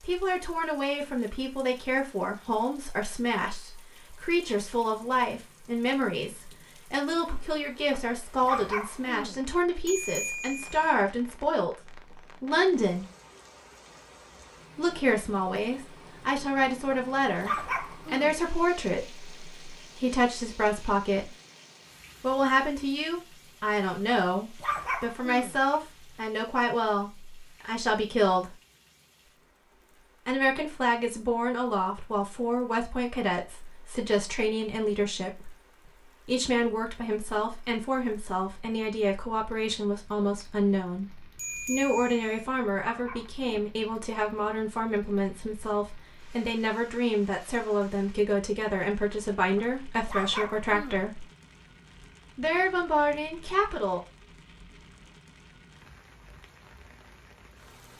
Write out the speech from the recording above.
People are torn away from the people they care for. Homes are smashed. Creatures full of life and memories and little peculiar gifts are scalded and smashed and torn to pieces and starved and spoiled. London. Look here, Smallways. I shall write a sort of letter. And there's her portrait. He touched his breast pocket. What will happen to you? I don't know. But for myself, I know quite well. I shall be killed. An American flag is borne aloft while 4 West Point cadets suggest training and leadership. Each man worked by himself and for himself, and the idea of cooperation was almost unknown. No ordinary farmer ever became able to have modern farm implements himself, and they never dreamed that several of them could go together and purchase a binder, a thresher, or tractor. They're bombarding capital.